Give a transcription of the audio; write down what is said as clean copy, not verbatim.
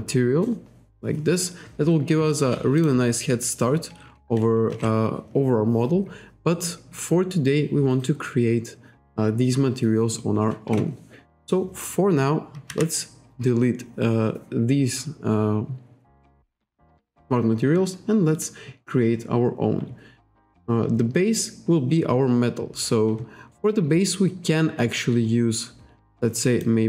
material like this. That will give us a really nice head start over our model. But for today, we want to create these materials on our own. So for now, let's delete these smart materials and let's create our own. The base will be our metal. So for the base, we can actually use, let's say, maybe